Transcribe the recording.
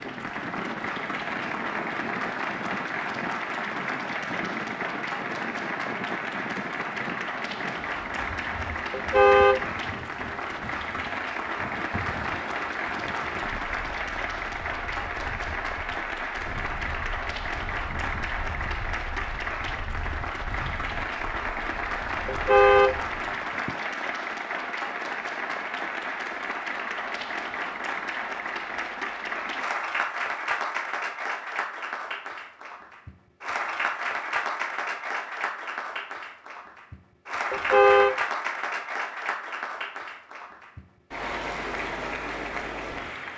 (no speech)